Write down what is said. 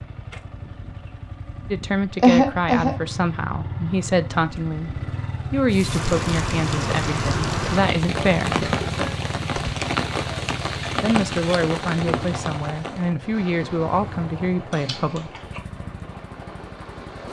Determined to get a cry out of her somehow, he said tauntingly, "You are used to poking your hands into everything. That isn't fair." "Then Mr. Lorry will find you a place somewhere, and in a few years we will all come to hear you play in public."